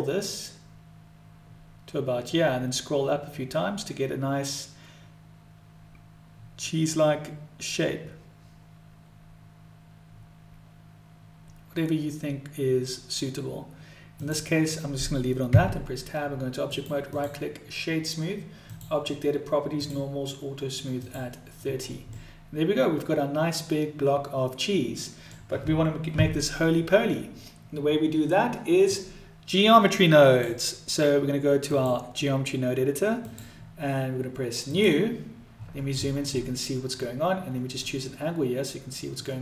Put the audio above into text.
this to about here, and then scroll up a few times to get a nice cheese-like shape. Whatever you think is suitable. In this case, I'm just going to leave it on that and press tab and go into object mode, right click, shade smooth, object edit properties, normals, auto smooth at 30. And there we go, we've got our nice big block of cheese, but we want to make this holy-poly. And the way we do that is geometry nodes. So we're going to go to our geometry node editor and we're going to press new. Let me zoom in so you can see what's going on, and then we just choose an angle here so you can see what's going on.